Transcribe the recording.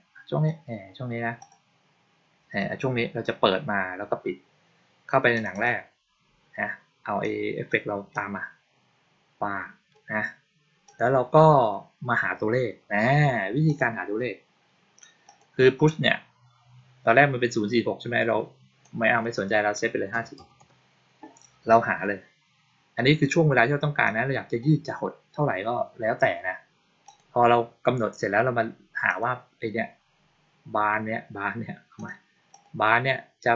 ช่วงนี้นะช่วงนี้เราจะเปิดมาแล้วก็ปิดเข้าไปในหนังแรกนะเอาเอฟเฟกต์เราตามมาปานะแล้วเราก็มาหาตัวเลขวิธีการหาตัวเลขคือ push เนี่ยตอนแรกมันเป็น046ใช่ไหมเราไม่สนใจเราเซตไปเลย50เราหาเลยอันนี้คือช่วงเวลาที่เราต้องการนะเราอยากจะยืดจะหดเท่าไหร่ก็แล้วแต่นะพอเรากำหนดเสร็จแล้วเรามาหาว่าไอ้เนี่ยบานเนี่ยจะ